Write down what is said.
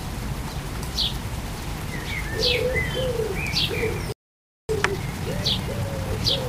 (no speech)